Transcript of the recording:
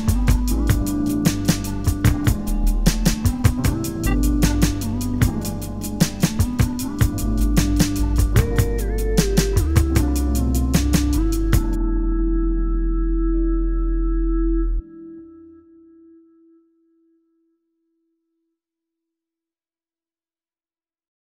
(no speech)